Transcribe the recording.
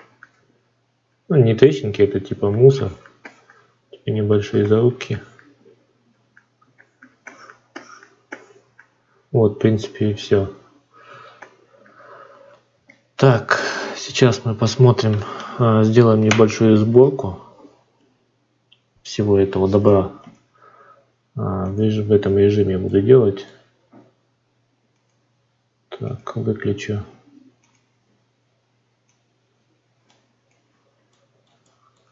Ну, не трещинки, это типа мусор. Такие небольшие зарубки. Вот, в принципе, и все. Так, сейчас мы посмотрим, сделаем небольшую сборку всего этого добра. В этом режиме буду делать. Так, выключу.